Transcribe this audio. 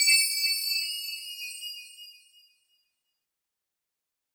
(no speech)